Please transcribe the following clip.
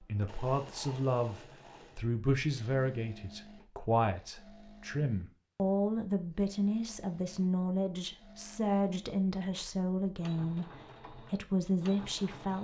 In the paths of love, through bushes variegated, quiet, trim. All the bitterness of this knowledge surged into her soul again. It was as if she felt